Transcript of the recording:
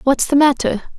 What's the matter?